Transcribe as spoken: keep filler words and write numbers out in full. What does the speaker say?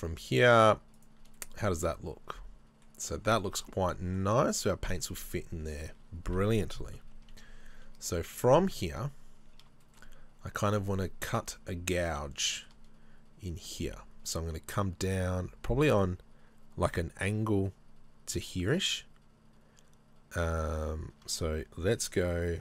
from here, how does that look? So that looks quite nice. So our paints will fit in there brilliantly. So from here, I kind of want to cut a gouge in here. So I'm going to come down probably on like an angle to here-ish. Um, so let's go